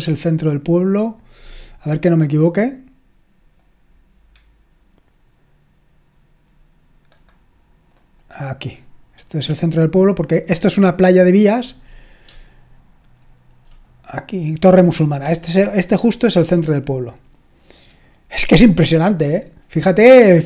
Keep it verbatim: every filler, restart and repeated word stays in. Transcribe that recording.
es el centro del pueblo. A ver que no me equivoque. Aquí. Esto es el centro del pueblo porque esto es una playa de vías. Aquí, Torre Musulmana. Este, este justo es el centro del pueblo. Es que es impresionante, ¿eh? Fíjate...